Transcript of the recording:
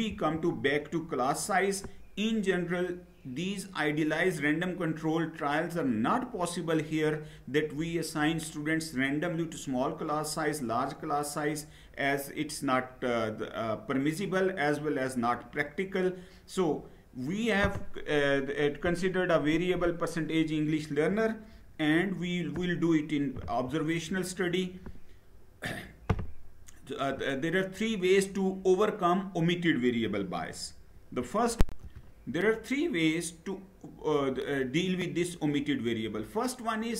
we come back to class size, in general, these idealized random control trials are not possible here, that we assign students randomly to small class size, large class size, as it's not permissible as well as not practical. So we have considered a variable percentage English learner, and we will do it in observational study. There are 3 ways to overcome omitted variable bias. There are 3 ways to deal with this omitted variable. First one is